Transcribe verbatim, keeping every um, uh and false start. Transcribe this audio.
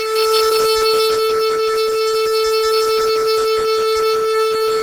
(no speech)